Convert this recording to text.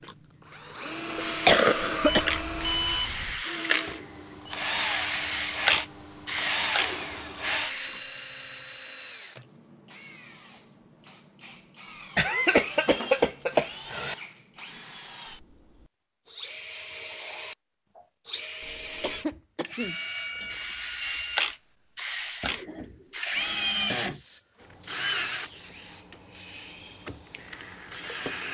(no speech)